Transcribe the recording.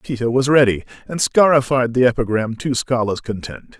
Peter was ready, and scarified the epigram to Skala's content.